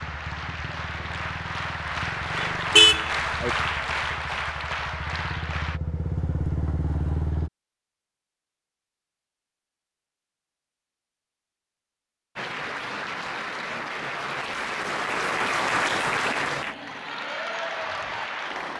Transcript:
(no speech)